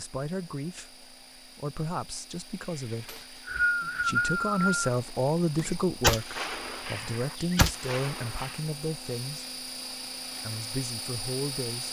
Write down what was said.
Despite her grief, or perhaps just because of it, she took on herself all the difficult work of directing the store and packing of their things, and was busy for whole days.